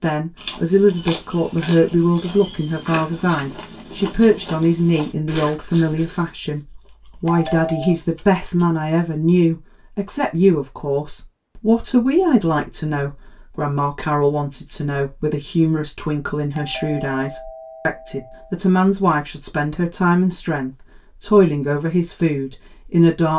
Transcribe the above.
Then, as Elizabeth caught the hurt, bewildered look in her father's eyes, she perched on his knee in the old familiar fashion. "Why, daddy, he's the best man I ever knew except you, of course." "What are we, I'd like to know?" Grandma Carroll wanted to know, with a humorous twinkle in her shrewd eyes. That a man's wife should spend her time and strength toiling over his food in a dark